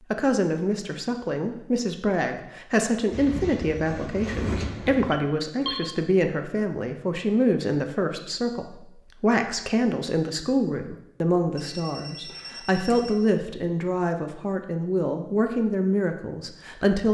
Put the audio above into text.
A cousin of Mr. Suckling, Mrs. Bragg, has such an infinity of applications. Everybody was anxious to be in her family, for she moves in the first circle. Wax candles in the schoolroom, among the stars. I felt the lift and drive of heart and will working their miracles until